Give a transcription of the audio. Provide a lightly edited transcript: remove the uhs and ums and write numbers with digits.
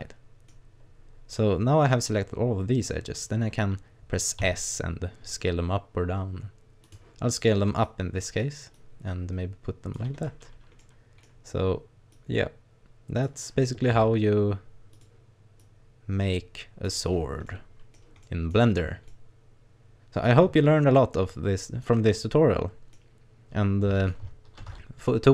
So now I have selected all of these edges. Then I can press S and scale them up or down. I'll scale them up in this case and maybe put them like that. So yeah, that's basically how you make a sword in Blender. So I hope you learned a lot of this from this tutorial. And to